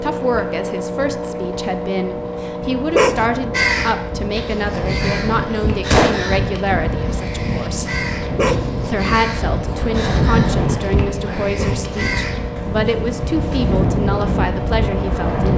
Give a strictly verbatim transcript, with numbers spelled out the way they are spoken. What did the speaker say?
tough work as his first speech had been. He would have started up to make another if he had not known the extreme irregularity of such a course. Sir had felt a twinge of conscience during Mister Poyser's speech, but it was too feeble to nullify the pleasure he felt in